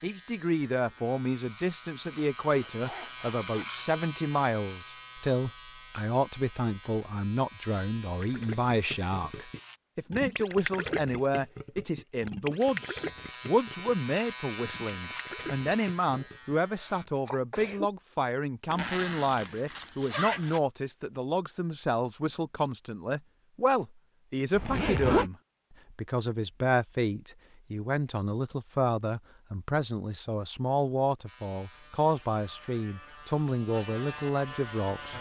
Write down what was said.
Each degree therefore means a distance at the equator of about 70 miles. Still, I ought to be thankful I'm not drowned or eaten by a shark. If nature whistles anywhere, it is in the woods. Woods were made for whistling, and any man who ever sat over a big log fire in camp or in library who has not noticed that the logs themselves whistle constantly, well, he is a pachyderm. Because of his bare feet, he went on a little further and presently saw a small waterfall caused by a stream tumbling over a little ledge of rocks